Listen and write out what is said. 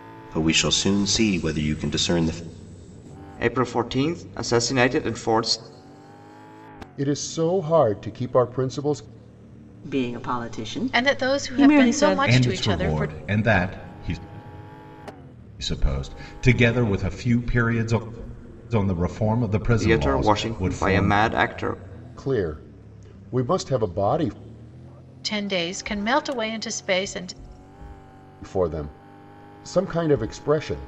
But we shall soon see whether you can discern the... April 14th, assassinated in Fort... It is so hard to keep our principles... Being a politician... And that those who have been so much to each other for... And that, he supposed, together with a few periods on the reform of the prison Theater, laws... Washington, by a mad actor. Clear. We must have a body... 10 days can melt away into space and... For them. Some kind of expression.